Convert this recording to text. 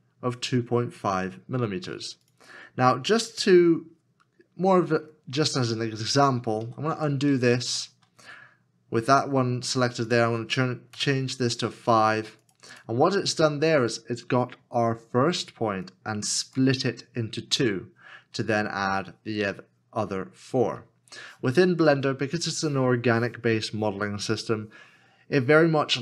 of 2.5 millimeters. Now, just as an example, I'm going to undo this. With that one selected there, I'm going to change this to 5. And what it's done there is it's got our first point and split it into 2 to then add the other 4. Within Blender, because it's an organic based modeling system, it very much